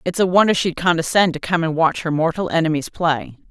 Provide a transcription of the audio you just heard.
It's a wonder she'd condescend to come and watch her mortal enemies play.